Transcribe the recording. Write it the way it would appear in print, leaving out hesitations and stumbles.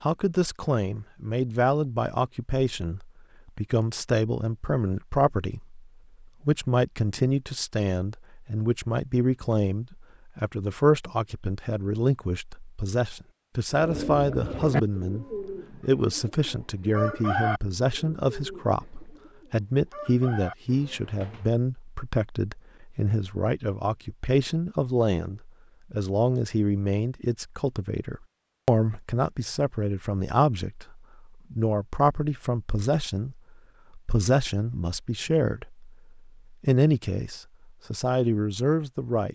How could this claim, made valid by occupation, become stable and permanent property, which might continue to stand, and which might be reclaimed after the first occupant had relinquished possession? To satisfy the husbandman, it was sufficient to guarantee him possession of his crop, admit even that he should have been protected in his right of occupation of land as long as he remained its cultivator. Form cannot be separated from the object, nor property from possession. Possession must be shared. In any case, society reserves the right